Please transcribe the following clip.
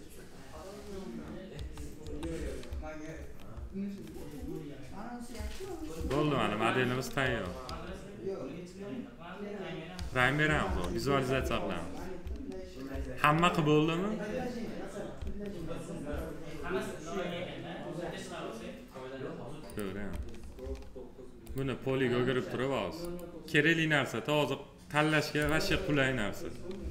Boldu, modelimiz tayyor. Rang beramiz, vizualizatsiya qilamiz. Hamma qilib bo'ldimi? Ko'ring. Buni poliga o'girib turib olasiz. Kerakli narsa, to'g'ri tanlashga va qulay narsa.